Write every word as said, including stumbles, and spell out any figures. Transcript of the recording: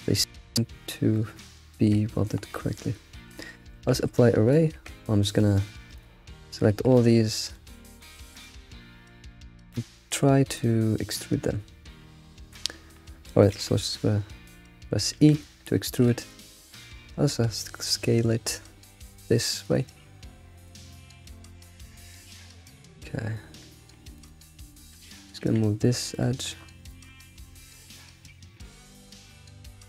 They seem to be welded correctly. Let's apply array. I'm just gonna select all these, try to extrude them. Alright, so let's uh, press E to extrude. I'll just scale it this way. Okay. Just gonna move this edge.